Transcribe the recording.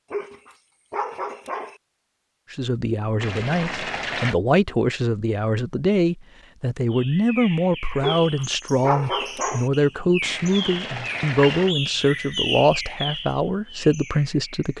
horses of the hours of the night and the white horses of the hours of the day, that they were never more proud and strong, nor their coats smoother than Bobo in search of the lost half-hour, said the princess to the